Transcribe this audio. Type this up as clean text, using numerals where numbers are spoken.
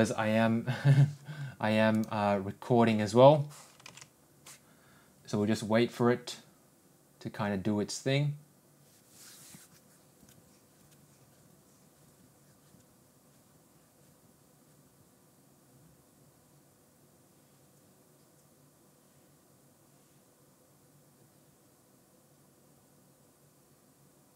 As I am recording as well, so we'll just wait for it to kind of do its thing.